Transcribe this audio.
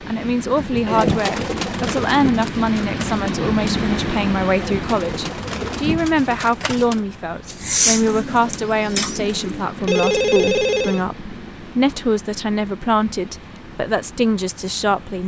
and it means awfully hard work, but I'll earn enough money next summer to almost finish paying my way through college. Do you remember how forlorn we felt when we were cast away on the station platform last fall? Bring up. Nettles that I never planted, but that sting just as sharply